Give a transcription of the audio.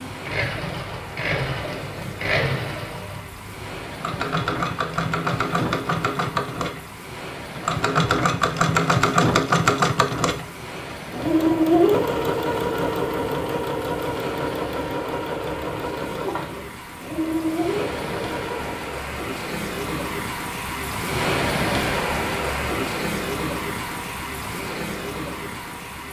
(no speech)